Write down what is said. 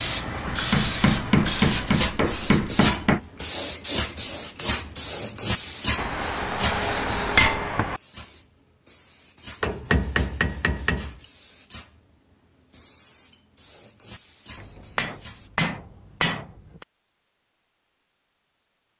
(no speech)